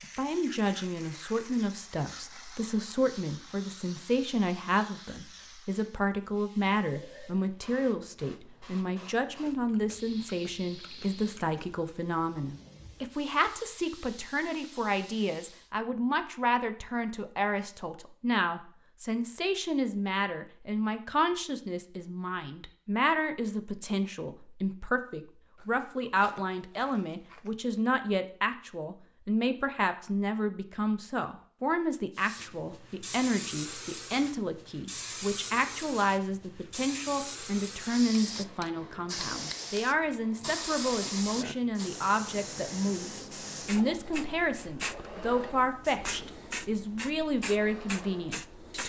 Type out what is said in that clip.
If I am judging an assortment of stuffs, this assortment, or the sensation I have of them, is a particle of matter, a material state, and my judgment on this sensation is the psychical phenomenon. If we had to seek paternity for ideas, I would much rather turn to Aristotle. Now, sensation is matter, and my consciousness is mind. Matter is the potential, imperfect, roughly outlined element which is not yet actual, and may perhaps never become so. Form is the actual, the energy, the intellect key, which actualizes the potential and determines the final compound. They are as inseparable as motion and the object that moves. And this comparison, though far-fetched, is really very convenient.